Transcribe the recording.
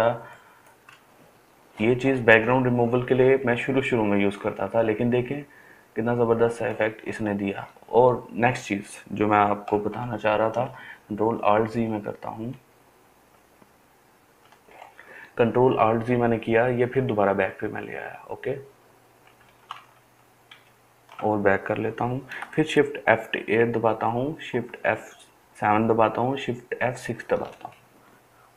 ये चीज़ background removal के लिए मैं शुरू में यूज़ करता था, लेकिन देखें कितना ज़बरदस्त सा इफेक्ट इसने दिया। और नेक्स्ट चीज़ जो मैं आपको बताना चाह रहा था, Ctrl+Alt+Z में करता हूँ। Ctrl+Alt+Z मैंने किया, ये फिर दोबारा बैक पे मैं ले आया। ओके, और बैक कर लेता हूँ, फिर Shift F8 दबाता हूँ, Shift F7 दबाता हूँ, Shift F6 दबाता हूँ।